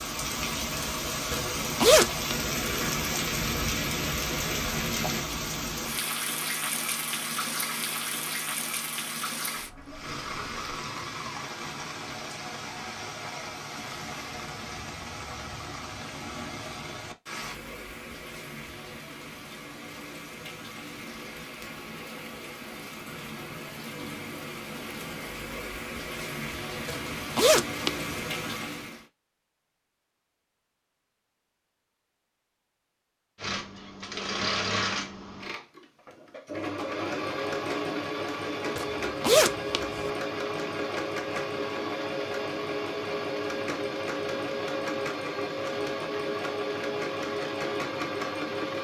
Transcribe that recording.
(no speech)